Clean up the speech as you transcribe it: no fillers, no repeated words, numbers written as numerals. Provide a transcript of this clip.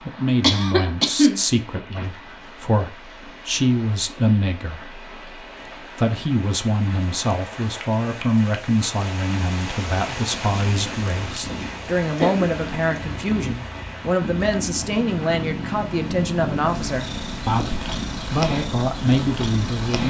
It made him wince secretly, for she was a nigger. That he was one himself was far from reconciling him to that despised race. During a moment of apparent confusion, one of the men sustaining Lanyard caught the attention of an officer. But I thought maybe the reader would